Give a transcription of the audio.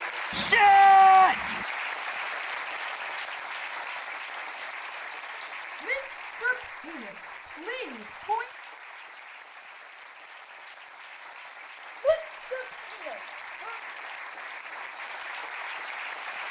Shit! Mr. Penis, please point. Mr. Penis.